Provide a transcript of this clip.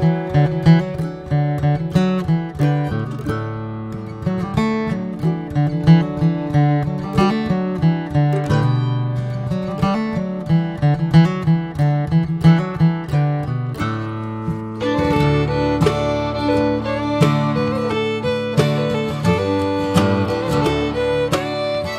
(no speech)